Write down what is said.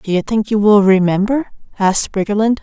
Do you think you will remember? Asked Briggerland.